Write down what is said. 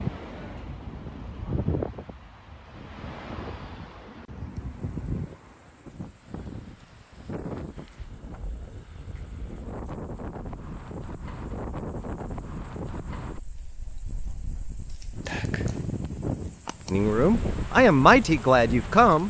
Room? I am mighty glad you've come.